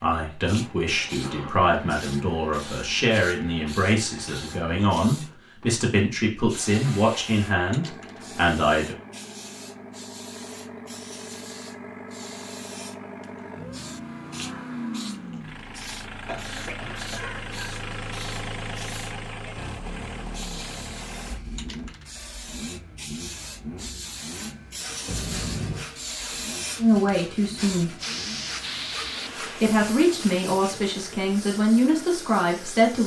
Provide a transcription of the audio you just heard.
I don't wish to deprive Madame Dor of her share in the embraces that are going on, Mr. Bintrey puts in, watch in hand, and I do. Away too soon. It hath reached me, O auspicious king, that when Eunice the scribe said to